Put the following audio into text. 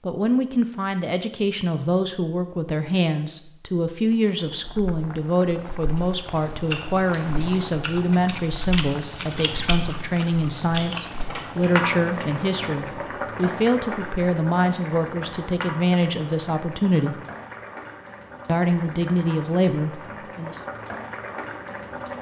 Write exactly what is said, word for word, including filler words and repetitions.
But when we confine the education of those who work with their hands to a few years of schooling devoted for the most part to acquiring the use of rudimentary symbols at the expense of training in science, literature, and history, we fail to prepare the minds of workers to take advantage of this opportunity. Regarding the dignity of labor, and the